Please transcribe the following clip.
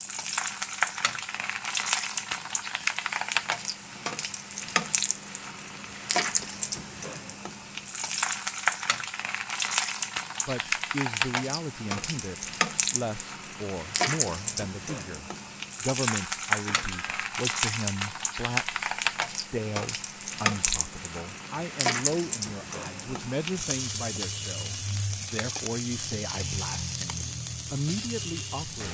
But is the reality intended less or more than the figure? Government, I repeat, was to him flat, stale, unprofitable. I am low in your eyes, which measure things by their show. Therefore ye say I blaspheme. Immediately offering